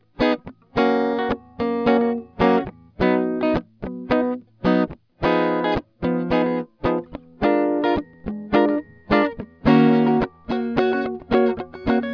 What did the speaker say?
(no speech)